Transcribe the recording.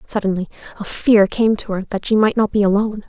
Suddenly, a fear came to her that she might not be alone.